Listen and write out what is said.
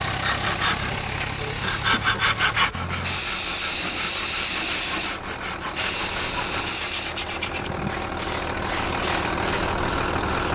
(no speech)